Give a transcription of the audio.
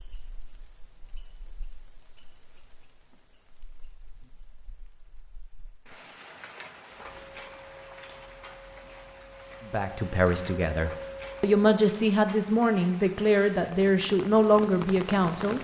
Back to Paris together. Your Majesty had this morning declared that there should no longer be a council